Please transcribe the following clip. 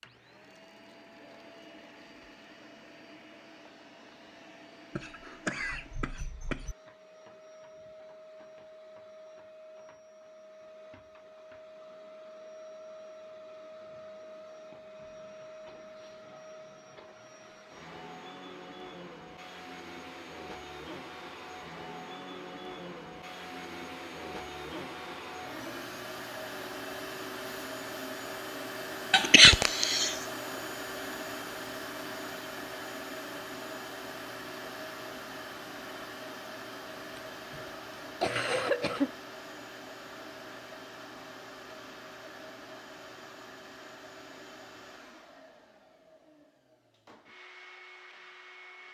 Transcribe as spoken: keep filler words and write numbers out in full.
(no speech)